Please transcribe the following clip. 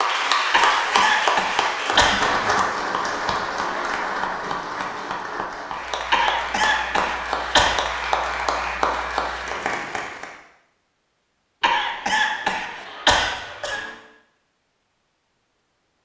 (no speech)